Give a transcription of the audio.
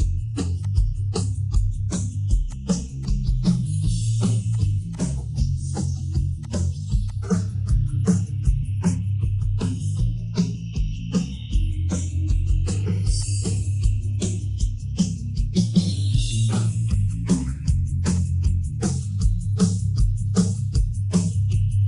(no speech)